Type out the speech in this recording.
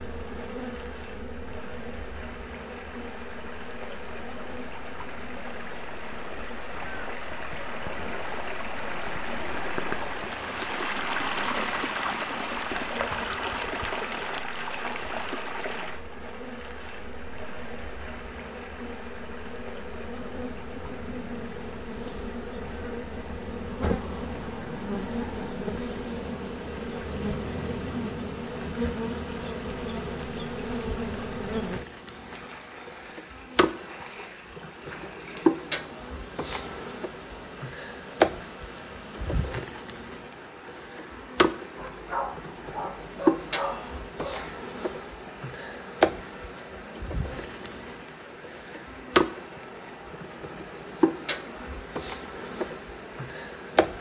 (no speech)